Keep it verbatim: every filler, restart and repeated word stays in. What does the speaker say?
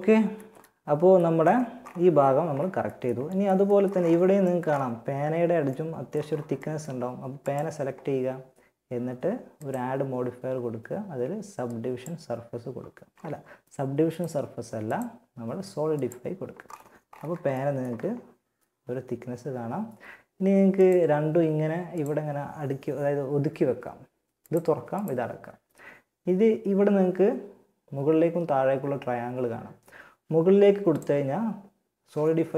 Okay, അപ്പോൾ നമ്മുടെ ഈ ഭാഗം നമ്മൾ കറക്റ്റ് ചെയ്തു. ഇനി അതുപോലെ തന്നെ ഇവിടെയും നിങ്ങൾക്ക് കാണാം പേനയുടെ അടിച്ചും അത്യാവശ്യം ഒരു തിക്നെസ് ഉണ്ടാവും. അപ്പോൾ പേന സെലക്ട് ചെയ്യുക, എന്നിട്ട് ഒരു ആഡ് മോഡിഫയർ കൊടുക്കുക, അതിൽ സബ് ഡിവിഷൻ സർഫസ് കൊടുക്കുക. അല്ല, സബ് ഡിവിഷൻ സർഫസ് അല്ല, നമ്മൾ സോളിഡിഫൈ കൊടുക്കുക. അപ്പോൾ പേന നിങ്ങൾക്ക് ഒരു തിക്നെസ് കാണാം. ഇനി നിങ്ങൾക്ക് രണ്ടും ഇങ്ങനെ ഇവിടെ ഇങ്ങനെ അടുക്കി, അതായത് ഒതുക്കി വെക്കാം. ഇത് തുറക്കാം, ഇത് അടക്കാം. ഇത് ഇവിടെ നിങ്ങൾക്ക് മുകളിലേക്കും താഴേക്കുള്ള ട്രയാങ്കിൾ കാണാം. മുകളിലേക്ക് കൊടുത്തു കഴിഞ്ഞാൽ സോളിഡിഫൈ